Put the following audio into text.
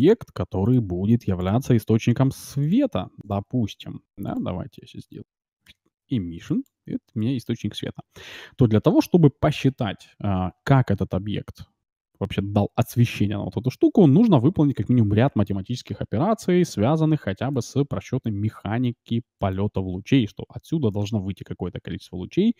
объект, который будет являться источником света, допустим. Да, давайте я сейчас сделаю emission. Это у меня источник света. То для того, чтобы посчитать, как этот объект вообще дал освещение на вот эту штуку, нужно выполнить как минимум ряд математических операций, связанных хотя бы с просчетом механики полетов лучей, что отсюда должно выйти какое-то количество лучей,